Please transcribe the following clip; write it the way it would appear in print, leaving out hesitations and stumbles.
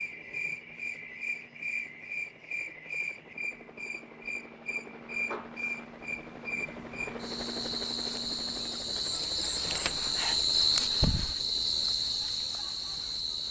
(no speech)